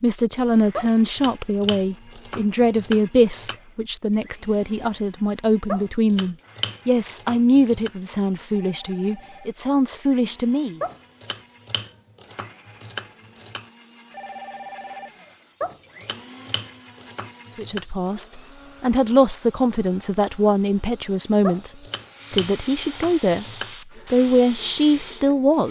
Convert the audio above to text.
Mr. Challoner turned sharply away, in dread of the abyss which the next word he uttered might open between them. "Yes, I knew that it would sound foolish to you. It sounds foolish to me." Which had passed, and had lost the confidence of that one impetuous moment, did that he should go there, go where she still was.